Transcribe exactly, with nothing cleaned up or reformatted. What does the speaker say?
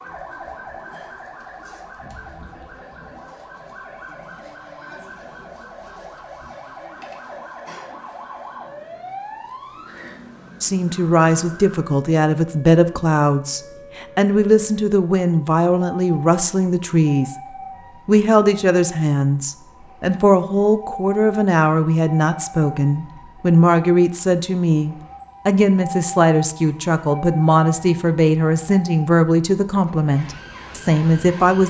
Seemed to rise with difficulty out of its bed of clouds, and we listened to the wind violently rustling the trees. We held each other's hands, and for a whole quarter of an hour we had not spoken, when Marguerite said to me— Again Missus Sliderskew chuckled, but modesty forbade her assenting verbally to the compliment, same as if I was